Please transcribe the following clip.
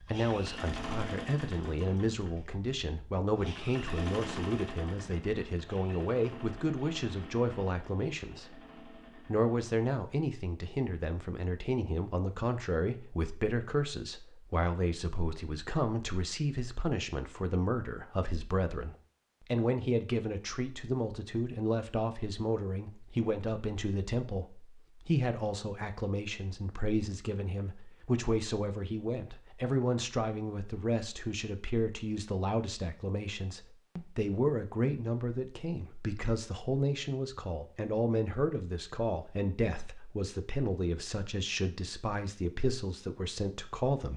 And now was Kantara evidently in a miserable condition, while nobody came to him nor saluted him as they did at his going away with good wishes of joyful acclamations. Nor was there now anything to hinder them from entertaining him, on the contrary, with bitter curses, while they supposed he was come to receive his punishment for the murder of his brethren. And when he had given a treat to the multitude and left off his motoring, he went up into the temple. He had also acclamations and praises given him, which way soever he went, everyone striving with the rest who should appear to use the loudest acclamations. They were a great number that came, because the whole nation was called, and all men heard of this call, and death was the penalty of such as should despise the epistles that were sent to call them.